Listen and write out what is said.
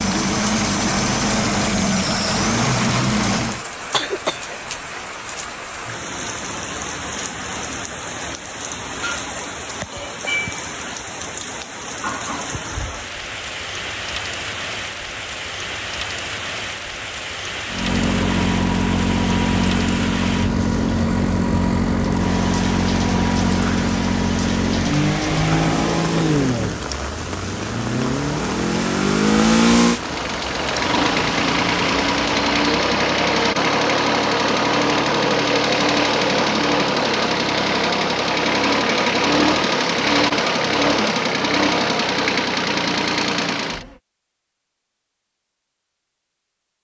(no speech)